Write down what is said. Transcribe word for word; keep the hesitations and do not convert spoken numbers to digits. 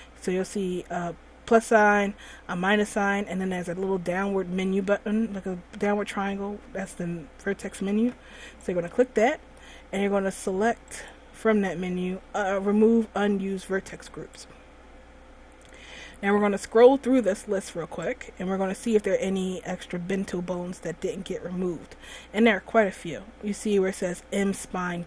So you'll see a plus sign, a minus sign, and then there's a little downward menu button, like a downward triangle. That's the Vertex menu. So you're going to click that, and you're going to select from that menu, uh, remove unused vertex groups. Now we're going to scroll through this list real quick, and we're going to see if there are any extra bento bones that didn't get removed. And there are quite a few. You see where it says M spine